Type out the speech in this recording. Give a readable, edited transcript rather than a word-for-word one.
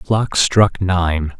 Clock struck 9.